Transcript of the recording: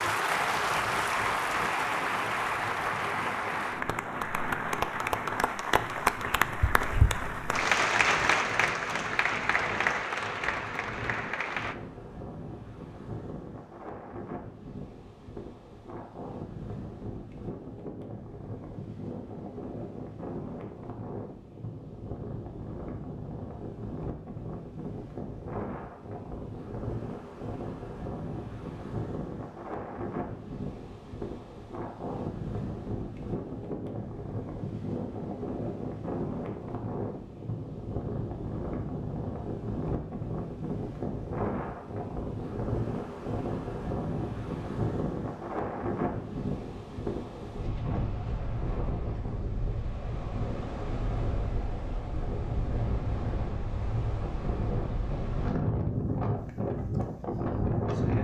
(no speech)